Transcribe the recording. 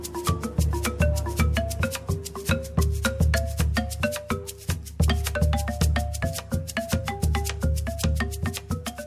(no speech)